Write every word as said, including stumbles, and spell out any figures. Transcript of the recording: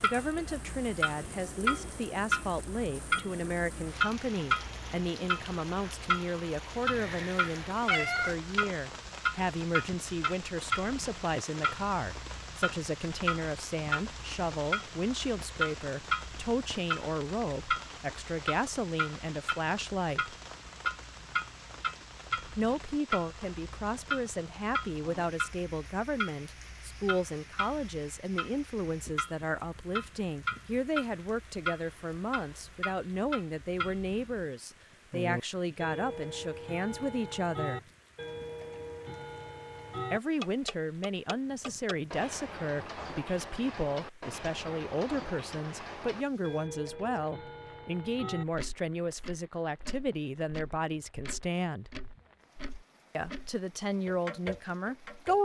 The government of Trinidad has leased the asphalt lake to an American company, and the income amounts to nearly a quarter of a million dollars per year. Have emergency winter storm supplies in the car, such as a container of sand, shovel, windshield scraper, tow chain or rope, extra gasoline, and a flashlight. No people can be prosperous and happy without a stable government, schools and colleges, and the influences that are uplifting. Here they had worked together for months without knowing that they were neighbors. They actually got up and shook hands with each other. Every winter, many unnecessary deaths occur because people, especially older persons, but younger ones as well, engage in more strenuous physical activity than their bodies can stand. Yeah, to the ten-year-old newcomer, go